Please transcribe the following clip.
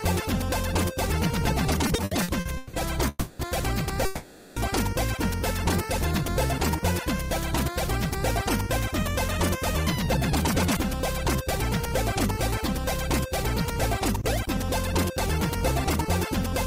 (no speech)